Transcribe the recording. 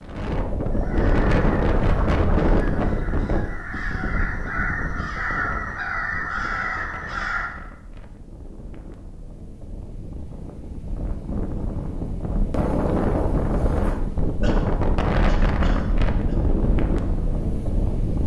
(no speech)